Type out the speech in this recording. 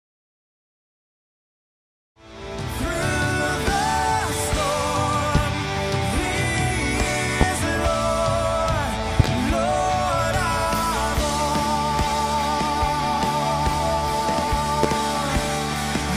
(no speech)